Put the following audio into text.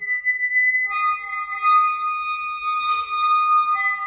(no speech)